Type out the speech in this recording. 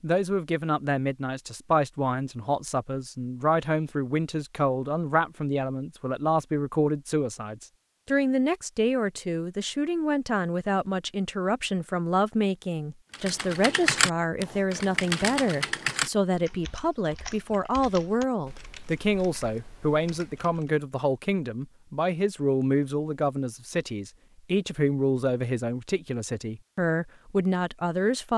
Those who have given up their midnights to spiced wines and hot suppers and ride home through winter's cold, unwrapped from the elements, will at last be recorded suicides. During the next day or two, the shooting went on without much interruption from lovemaking. Just the registrar if there is nothing better, so that it be public before all the world. The king also, who aims at the common good of the whole kingdom, by his rule moves all the governors of cities, each of whom rules over his own particular city. Would not others follow